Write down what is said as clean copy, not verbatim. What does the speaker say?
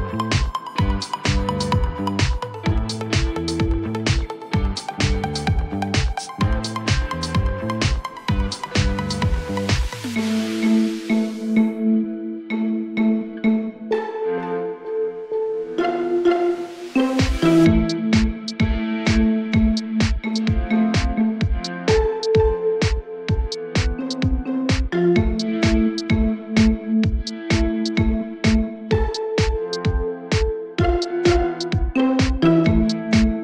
(no speech)